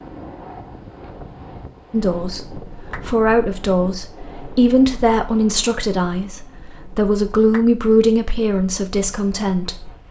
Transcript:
Indoors, for out of doors, even to their uninstructed eyes, there was a gloomy brooding appearance of discontent.